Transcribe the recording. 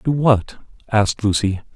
"Do what?" asked Lucy.